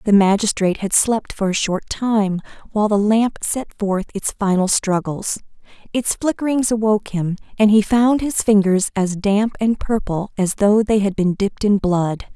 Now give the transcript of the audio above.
The magistrate had slept for a short time while the lamp set forth its final struggles. Its flickerings awoke him, and he found his fingers as damp and purple as though they had been dipped in blood.